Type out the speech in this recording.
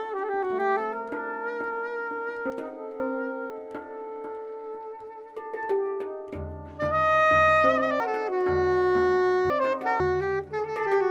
(no speech)